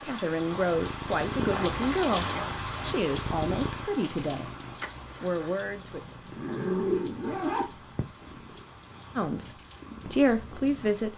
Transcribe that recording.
Catherine grows quite a good-looking girl. She is almost pretty today," were words with sounds. Dear, please visit